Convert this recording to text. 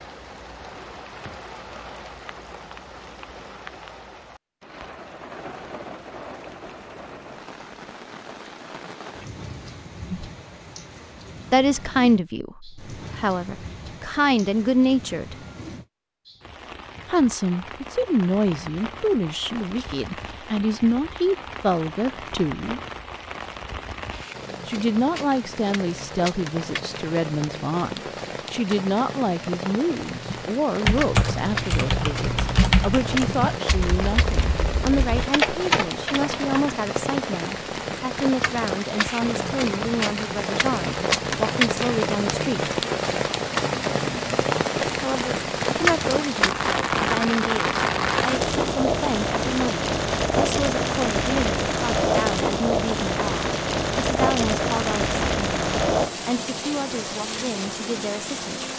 That is kind of you, however. Kind and good-natured. Handsome, it's so noisy and foolish and wicked, and is not he vulgar too? She did not like Stanley's stealthy visits to Redmond's farm. She did not like his moods or looks after those visits, of which he thought she knew nothing. On the right-hand pavement, she must be almost out of sight now. Kathleen looked round and saw Miss Tilney leaning on her brother's arm, walking slowly down the street. However, I cannot go with you, as I am engaged. I expect some friends every moment. This was, of course, a dinner with Father Allen with no reason at all. Mrs. Allen was called on to second her, and the two others walked in to give their assistance.